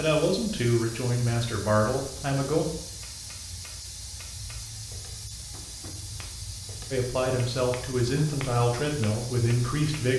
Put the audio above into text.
That wasn't to rejoin Master Bartle time ago. He applied himself to his infantile treadmill with increased vigor.